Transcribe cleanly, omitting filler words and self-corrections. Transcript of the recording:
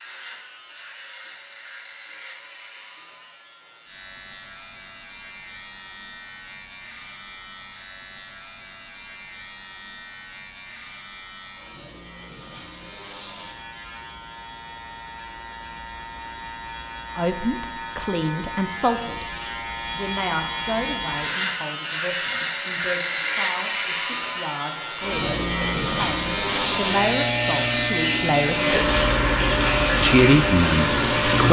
Opened, cleaned and salted. Then they are stowed away in holders of essence in beds of 5 to 6 yards square that contain the layer of salt to each layer of fish. Thierry Hume.